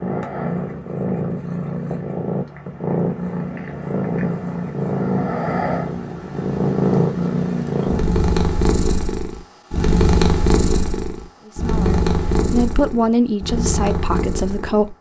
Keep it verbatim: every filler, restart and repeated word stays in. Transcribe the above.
Then put one in each of the side pockets of the coat.